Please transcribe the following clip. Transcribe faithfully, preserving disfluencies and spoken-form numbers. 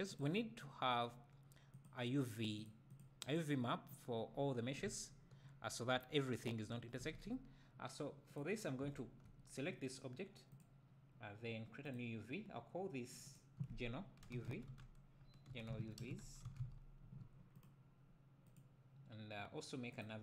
is we need to have a U V a U V map for all the meshes uh, so that everything is not intersecting. Uh, so for this, I'm going to select this object, uh, then create a new U V. I'll call this general U V, general U Vs, and uh, also make another